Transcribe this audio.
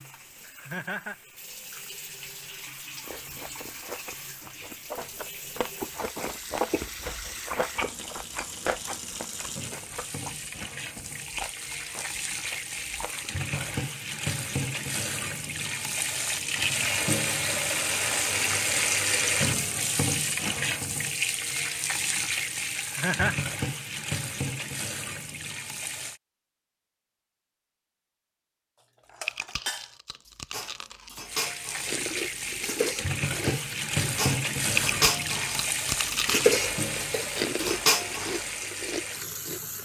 (no speech)